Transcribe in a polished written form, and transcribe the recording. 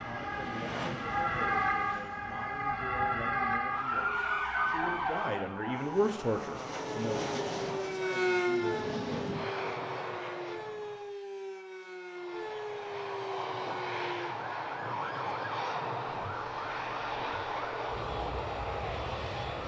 She would have died under even worse torture.